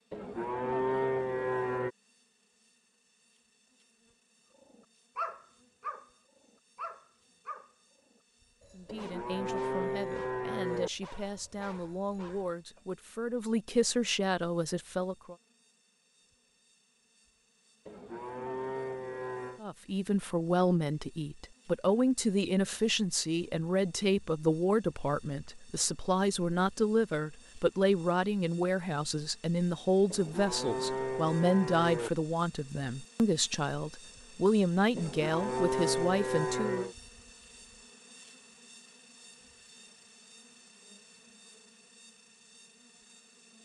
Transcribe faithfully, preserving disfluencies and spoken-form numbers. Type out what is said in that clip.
Indeed, an angel from heaven, and as she passed down the long wards, would furtively kiss her shadow as it fell across. Tough even for well men to eat, but owing to the inefficiency and red tape of the War Department, the supplies were not delivered, but lay rotting in warehouses and in the holds of vessels, while men died for the want of them. The youngest child, William Nightingale, with his wife and two